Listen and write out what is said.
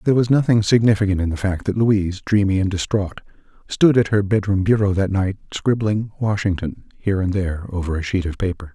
There was nothing significant in the fact that Louise, dreamy and distraught, stood at her bedroom bureau that night, scribbling Washington here and there over a sheet of paper.